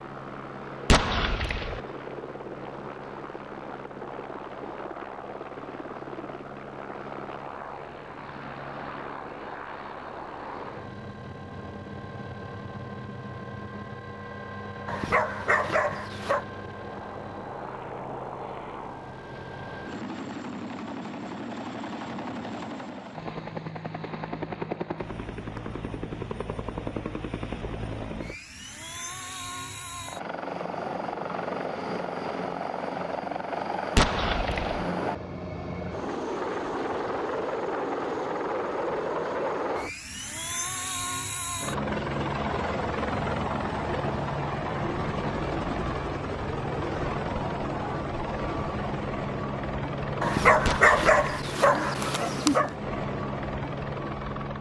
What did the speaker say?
(no speech)